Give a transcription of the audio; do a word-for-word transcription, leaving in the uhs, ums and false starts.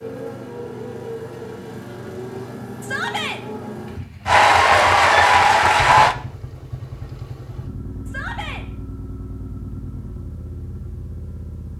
Stop it! Stop it!